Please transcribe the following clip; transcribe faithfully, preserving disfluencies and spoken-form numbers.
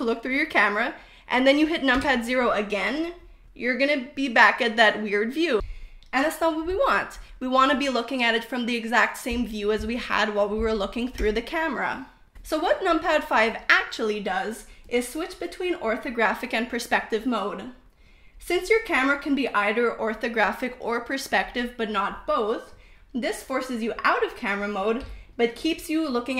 to look through your camera, and then you hit numpad zero again, you're gonna be back at that weird view. And that's not what we want. We want to be looking at it from the exact same view as we had while we were looking through the camera. So what numpad five actually does is switch between orthographic and perspective mode. Since your camera can be either orthographic or perspective, but not both, this forces you out of camera mode, but keeps you looking